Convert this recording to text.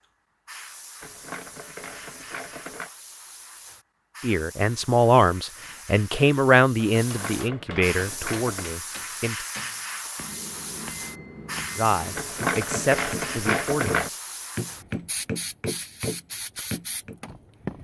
ear and small arms, and came around the end of the incubator toward me. I, except for the ordinance.